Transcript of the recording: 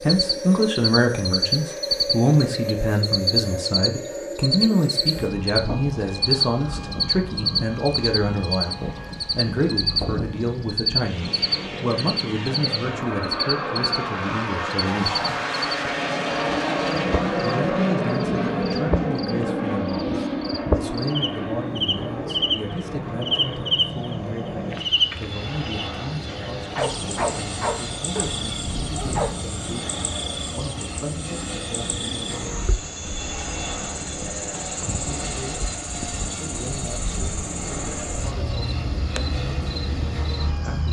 Hence, English and American merchants, who only see Japan from the business side, continually speak of the Japanese as dishonest, tricky, and altogether unreliable, and greatly prefer to deal with the Chinese, who have much of the business virtue that is characteristic of the English of the nation. The Japanese dances are attractively graceful and modest. The swaying of the bodily movements, the artistic management of the flow and great height, the variety of tones and costumes of the different countries, one of the pleasantest of all the